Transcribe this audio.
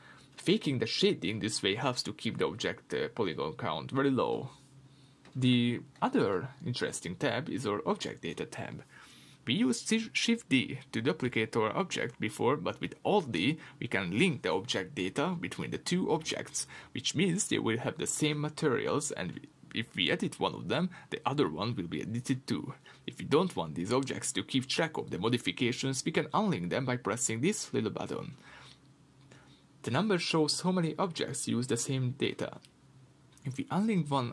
Faking the shading this way helps to keep the object polygon count very low. The other interesting tab is our Object Data tab. We use Shift-D to duplicate our object before, but with Alt-D we can link the object data between the two objects, which means they will have the same materials, and if we edit one of them, the other one will be edited too. If we don't want these objects to keep track of the modifications, we can unlink them by pressing this little button. The number shows how many objects use the same data. If we unlink one